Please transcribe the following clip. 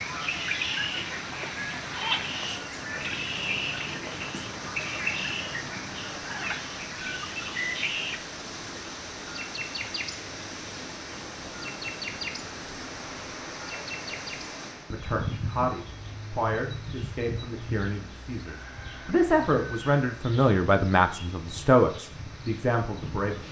The Turkish haughty, required to escape from the tyranny of the Caesars. But this effort was rendered familiar by the maxims of the Stoics, the example of the brave